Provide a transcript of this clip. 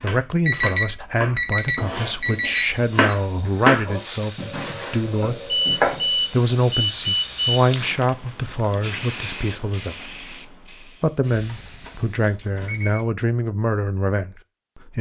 directly in front of us, and by the compass, which had now righted itself due north, there was an open sea. The wine shop of Defarge looked as peaceful as ever. But the men who drank there now were dreaming of murder and revenge.